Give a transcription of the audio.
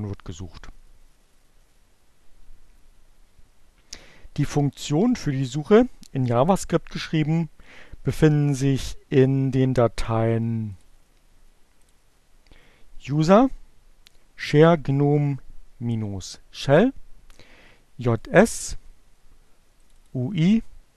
wird gesucht. Die Funktionen für die Suche, in JavaScript geschrieben, befinden sich in den Dateien user share gnome-shell js ui